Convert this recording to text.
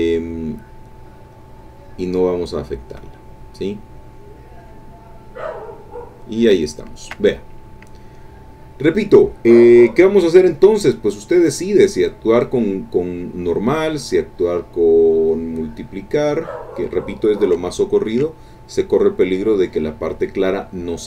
y no vamos a afectarla, ¿sí? Y ahí estamos. Vea. Repito, ¿qué vamos a hacer entonces? Pues usted decide si actuar con normal, si actuar con multiplicar, que repito es de lo más socorrido. Se corre el peligro de que la parte clara no se